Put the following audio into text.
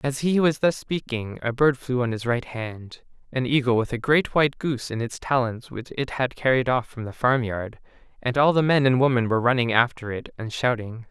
As he was thus speaking, a bird flew on his right hand, an eagle with a great white goose in its talons which it had carried off from the farmyard, and all the men and women were running after it and shouting.